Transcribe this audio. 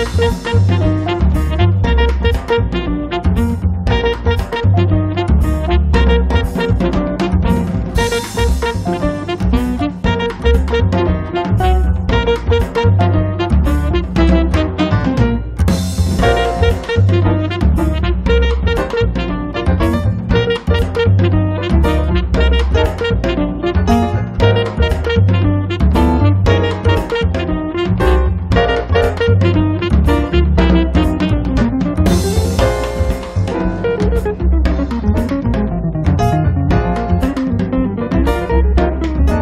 (no speech)